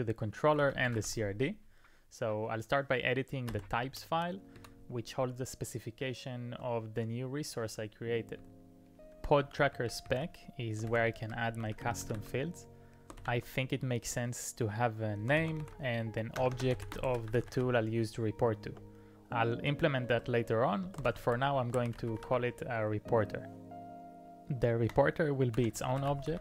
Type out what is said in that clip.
to the controller and the CRD. So I'll start by editing the types file, which holds the specification of the new resource I created. Pod tracker spec is where I can add my custom fields. I think it makes sense to have a name and an object of the tool I'll use to report to. I'll implement that later on, but for now I'm going to call it a reporter. The reporter will be its own object,